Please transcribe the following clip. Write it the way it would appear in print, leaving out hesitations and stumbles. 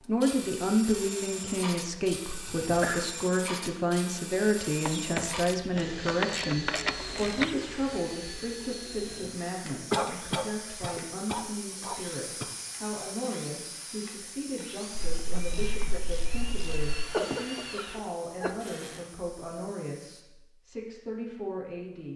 Nor did the unbelieving king escape without the scourge of divine severity and chastisement and correction, for he was troubled with frequent fits of madness, possessed by an unclean spirit. How Honorius, who succeeded Justus in the bishopric of Canterbury, received the fall and letters of Pope Honorius, 634 A.D.